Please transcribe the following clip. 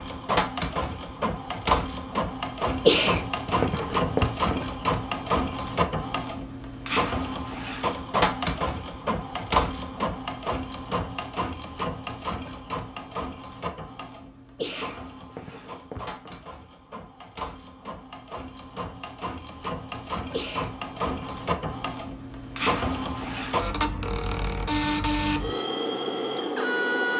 (no speech)